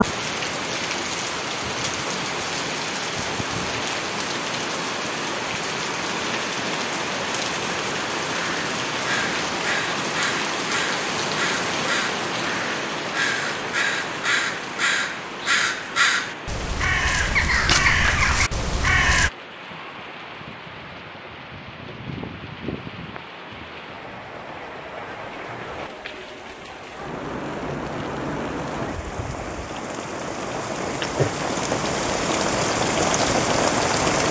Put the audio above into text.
(no speech)